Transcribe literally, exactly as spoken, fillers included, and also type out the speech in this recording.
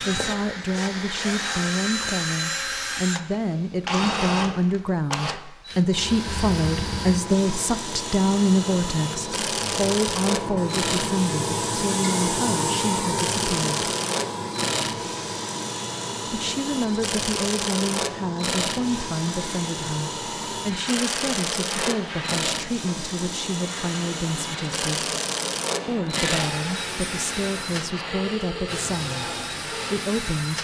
They saw it drag the sheep by one corner, and then it went down underground, and the sheep followed as though sucked down in a vortex. Fold on fold it descended, till the entire sheep had disappeared. But she remembered that the old woman had at one time befriended her, and she was ready to forgive the harsh treatment to which she had finally been subjected. Or at the bottom, but the staircase was boarded up at the side. It opened,